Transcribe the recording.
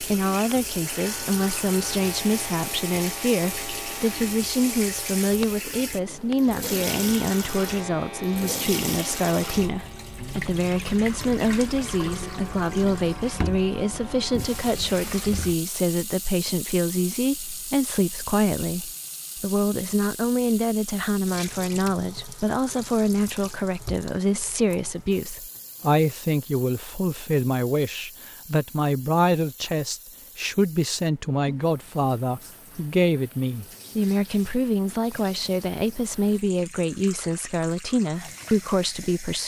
In all other cases, unless some strange mishap should interfere, the physician who is familiar with Apis need not fear any untoward results in his treatment of scarlatina. At the very commencement of the disease, a globule of Apis 3 is sufficient to cut short the disease so that the patient feels easy and sleeps quietly. The world is not only indebted to Hanuman for knowledge, but also for a natural corrective of this serious abuse. I think you will fulfill my wish that my bridal chest should be sent to my godfather, who gave it me. The American provings likewise show that Apis may be of great use in scarlatina, through course to be pursued.